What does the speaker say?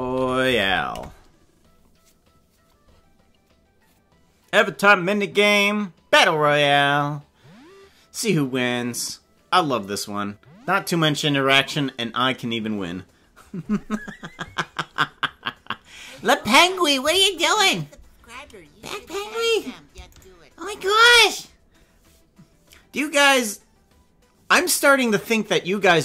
Royale. Avatar minigame, Battle Royale. See who wins. I love this one. Not too much interaction, and I can even win. LePengui, what are you doing? Back Pengui? Oh my gosh! Do you guys... I'm starting to think that you guys